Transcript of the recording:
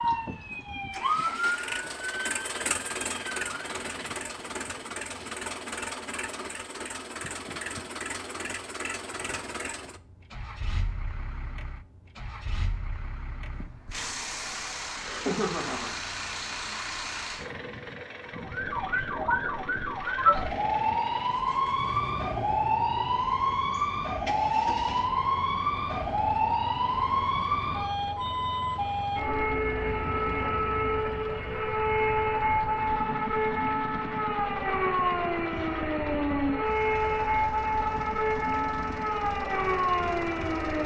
(no speech)